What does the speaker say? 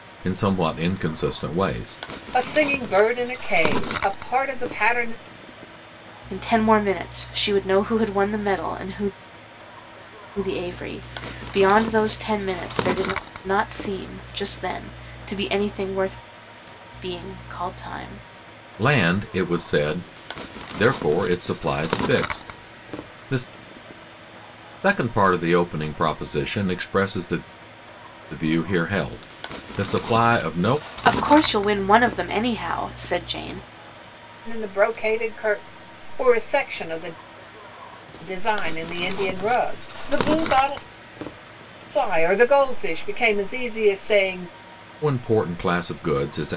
in somewhat inconsistent ways. A singing bird in a cage, a part of the pattern. In 10 more minutes, she would know who had won the medal and who the Avery. Beyond those 10 minutes, there did not seem, just then, to be anything worth being called time. Land, it was said, therefore its supply is fixed. This second part of the opening proposition expresses the view here held. The supply of no... Of course you'll win one of them anyhow, said Jane. In the brocaded curtains, or a section of the design in the Indian rug. The blue bottle fly or the goldfish became as easy as saying... One important class of goods is